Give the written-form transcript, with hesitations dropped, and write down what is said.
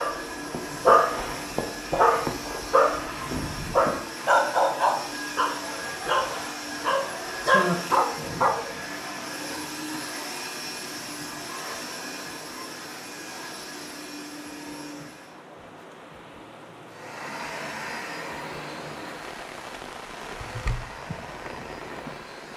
(no speech)